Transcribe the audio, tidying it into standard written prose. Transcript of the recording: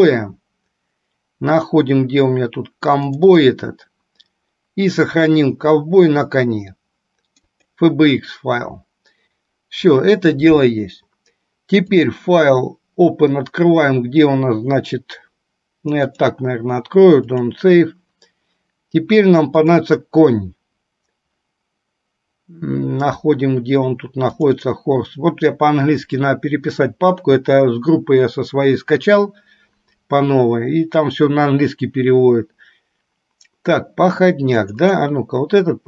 Находим, где у меня тут ковбой этот. И сохраним ковбой на коне. FBX файл. Все, это дело есть. Теперь файл Open открываем, где у нас, значит, ну я так, наверное, открою, Don't Save. Теперь нам понадобится конь. Находим, где он тут находится, Horse. Вот я по-английски надо переписать папку. Это с группы я со своей скачал по новой. И там все на английский переводит. Так, походняк, да? А ну-ка, вот этот